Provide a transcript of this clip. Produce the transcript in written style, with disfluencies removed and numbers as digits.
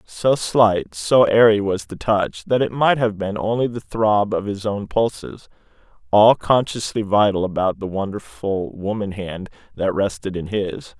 So slight, so airy was the touch, that it might have been only the throb of his own pulses, all consciously vital about the wonderful woman hand that rested in his.